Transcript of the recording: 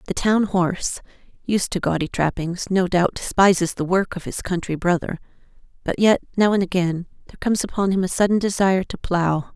The town horse, used to gaudy trappings, no doubt despises the work of his country brother, but yet, now and again, there comes upon him a sudden desire to plough.